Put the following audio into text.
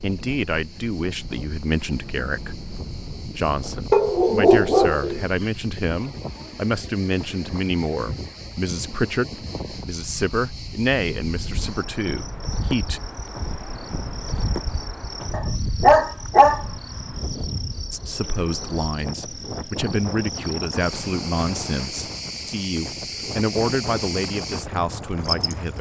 Indeed, I do wish that you had mentioned Garrick. Johnson. My dear sir, had I mentioned him, I must have mentioned many more. Mrs. Pritchard, Mrs. Cibber, nay, and Mr. Cibber too. He too. Supposed lines, which have been ridiculed as absolute nonsense, to you, and am ordered by the lady of this house to invite you hither.